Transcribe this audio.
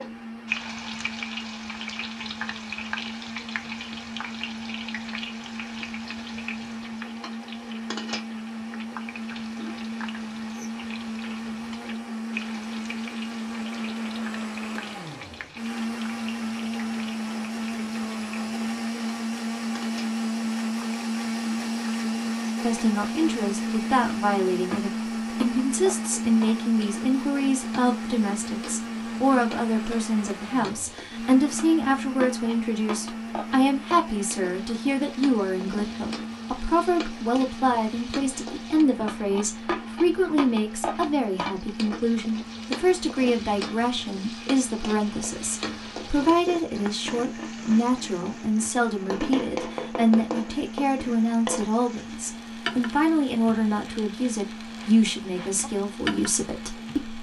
Testing our interest without violating it, and consists in making these inquiries of domestics, or of other persons of the house, and of saying afterwards when introduced, "I am happy, sir, to hear that you are in good health." A proverb well applied and placed at the end of a phrase frequently makes a very happy conclusion. The first degree of digression is the parenthesis, provided it is short, natural, and seldom repeated, and that you take care to announce it always. And finally, in order not to abuse it, you should make a skillful use of it.